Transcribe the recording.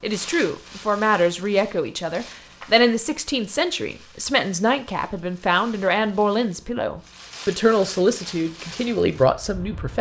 It is true, for matters re-echo each other, that in the 16th century Smeton's nightcap had been found under Anne Boleyn's pillow. Maternal solicitude continually brought some new profession